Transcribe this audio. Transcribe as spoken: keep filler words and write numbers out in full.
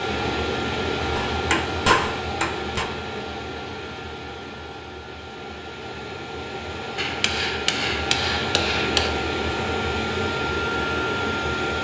(no speech)